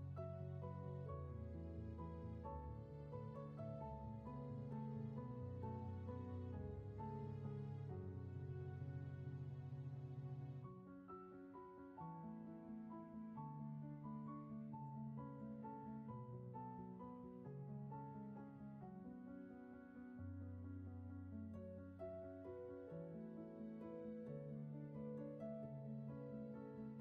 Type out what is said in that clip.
(no speech)